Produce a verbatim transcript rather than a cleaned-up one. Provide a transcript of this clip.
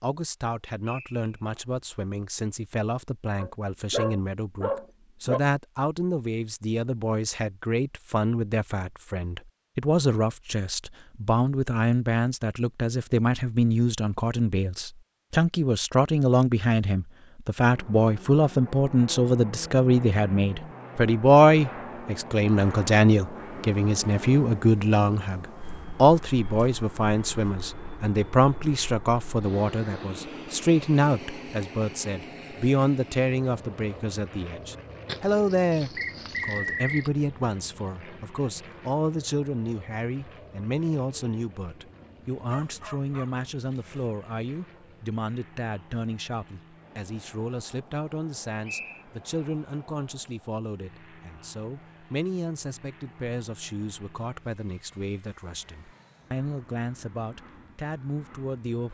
August Stout had not learned much about swimming since he fell off the plank while fishing in Meadow Brook, so that out in the waves the other boys had great fun with their fat friend. It was a rough chest, bound with iron bands that looked as if they might have been used on cotton bales. Chunky was trotting along behind him, the fat boy full of importance over the discovery they had made. "Pretty boy!" exclaimed Uncle Daniel, giving his nephew a good long hug. All three boys were fine swimmers, and they promptly struck off for the water that was "straightened out," as Bert said, beyond the tearing of the breakers at the edge. "Hello there!" called everybody at once, for, of course, all the children knew Harry, and many also knew Bert. "You aren't throwing your matches on the floor, are you?" demanded Tad, turning sharply. As each roller slipped out on the sands, the children unconsciously followed it, and so many unsuspected pairs of shoes were caught by the next wave that rushed in. Final glance about, Tad moved toward the open